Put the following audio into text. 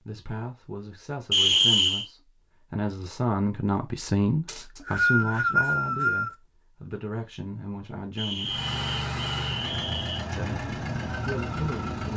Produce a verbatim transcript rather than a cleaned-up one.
This path was excessively sinuous, and as the sun could not be seen, I soon lost all idea of the direction in which I had journeyed.